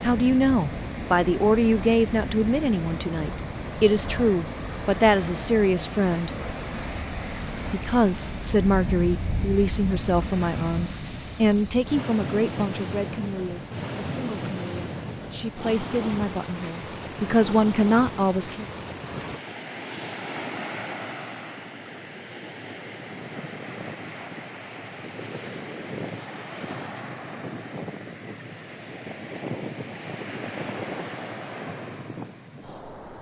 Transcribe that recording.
"How do you know?" "By the order you gave not to admit anyone to night. It is true, but that is a serious friend." "Because," said Marguerite, releasing herself from my arms, and taking from a great bunch of red camellias a single camellia, she placed it in my buttonhole, "because one cannot always care for them."